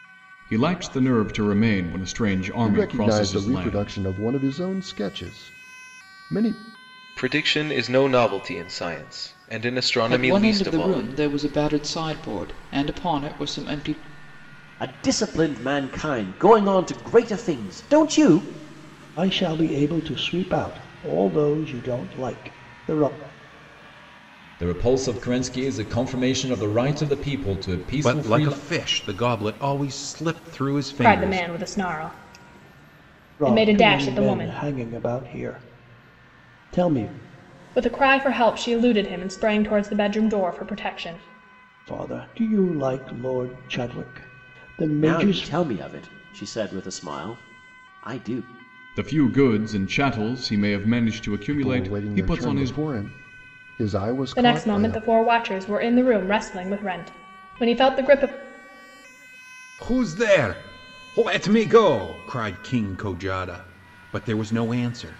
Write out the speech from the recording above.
He lacks the nerve to remain when a strange army crosses his land. He recognized a reproduction of one of his own sketches. Prediction is no novelty in science, and in astronomy least of all. At one end of the room there was a battered sideboard, and upon it were some empty... A disciplined mankind going on to greater things, don't you? I shall be able to sweep out all those you don't like. The repulse of Kerensky is a confirmation of the right of the people to a peaceful But like a fish, the goblet always slipped through his fingers. Cried the man with a snarl. And made a dash at the woman. Hanging about here. Tell me. With a cry for help, she eluded him and sprang towards the bedroom door for protection. Father, do you like Lord Chadwick? The Major's... Now you tell me of it, she said with a smile. I do. The few goods and chattels he may have managed to accumulate, he puts on his... His eye was the next moment, the 4 watchers were in the room wrestling with Rent. When he felt the grip of... Who's there? Let me go, cried King Kojata. But there was no answer.